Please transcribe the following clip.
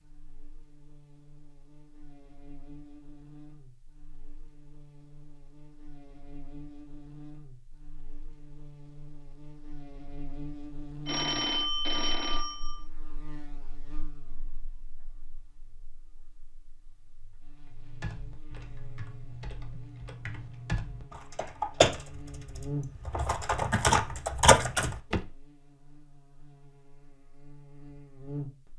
(no speech)